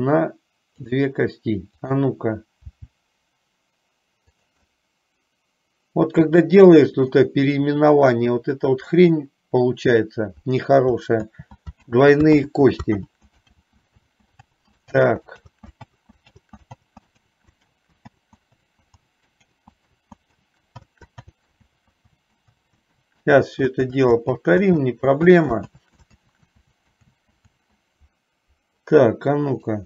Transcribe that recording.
на 2 кости. А ну-ка. Вот когда делаешь тут переименование, вот эта вот хрень получается нехорошая. Двойные кости. Так. Сейчас все это дело повторим, не проблема. Так, а ну-ка.